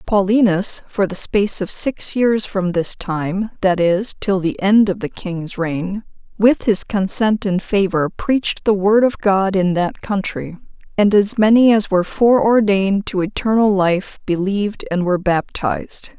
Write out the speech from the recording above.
Paulinus, for the space of 6 years from this time, that is, till the end of the king's reign, with his consent and favor preached the word of God in that country, and as many as were foreordained to eternal life believed and were baptized.